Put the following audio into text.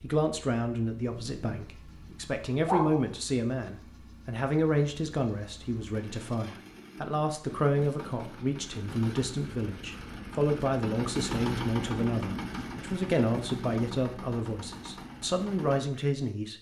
He glanced round and at the opposite bank, expecting every moment to see a man, and having arranged his gun rest, he was ready to fire. At last the crowing of a cock reached him from the distant village, followed by the long-sustained note of another, which was again answered by yet other voices. Suddenly rising to his knees,